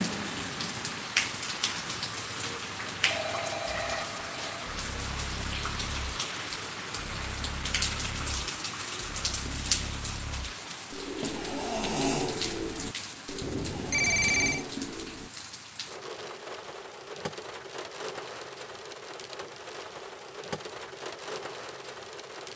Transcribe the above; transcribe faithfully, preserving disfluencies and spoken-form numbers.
(no speech)